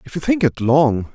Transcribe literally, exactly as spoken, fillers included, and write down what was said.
If you think it long,